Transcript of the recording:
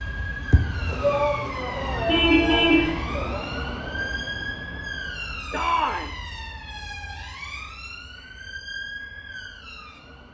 (no speech)